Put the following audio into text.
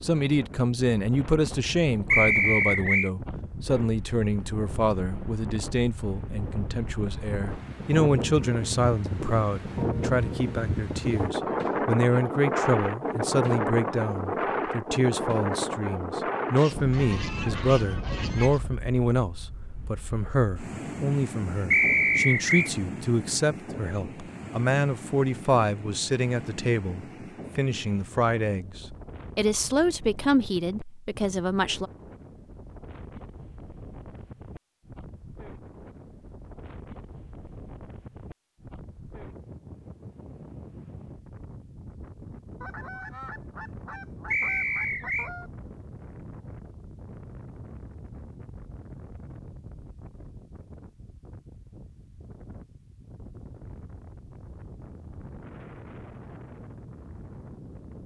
"Some idiot comes in, and you put us to shame," cried the girl by the window, suddenly turning to her father with a disdainful and contemptuous air. You know, when children are silent and proud, and try to keep back their tears, when they are in great trouble and suddenly break down, their tears fall in streams. Nor from me, his brother, nor from anyone else, but from her, only from her. She entreats you to accept her help. A man of 45 was sitting at the table, finishing the fried eggs. It is slow to become heated because of a much